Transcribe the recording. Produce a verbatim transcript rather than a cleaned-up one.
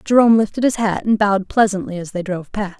Jerome lifted his hat and bowed pleasantly as they drove past.